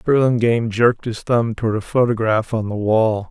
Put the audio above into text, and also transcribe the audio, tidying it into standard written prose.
Burlingame jerked his thumb toward a photograph on the wall.